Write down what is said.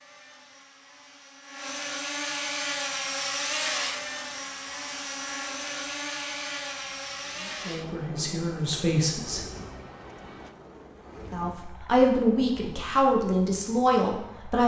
Over his hearers' faces. "Alf, I have been weak and cowardly and disloyal, but I